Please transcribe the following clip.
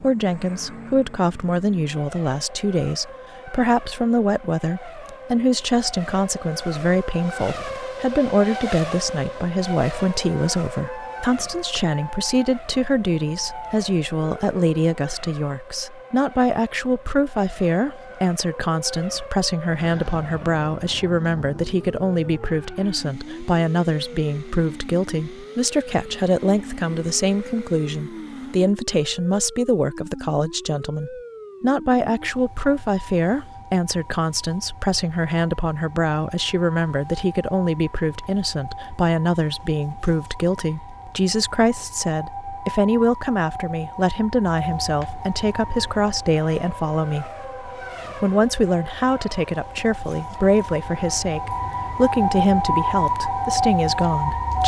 Poor Jenkins, who had coughed more than usual the last 2 days, perhaps from the wet weather, and whose chest in consequence was very painful, had been ordered to bed this night by his wife when tea was over. Constance Channing proceeded to her duties, as usual, at Lady Augusta Yorke's. "Not by actual proof, I fear," answered Constance, pressing her hand upon her brow as she remembered that he could only be proved innocent by another's being proved guilty. Mr. Ketch had at length come to the same conclusion. The invitation must be the work of the college gentleman. "Not by actual proof, I fear," answered Constance, pressing her hand upon her brow as she remembered that he could only be proved innocent by another's being proved guilty. Jesus Christ said, "If any will come after me, let him deny himself, and take up his cross daily, and follow me." When once we learn how to take it up cheerfully, bravely for his sake, looking to him to be helped, the sting is gone.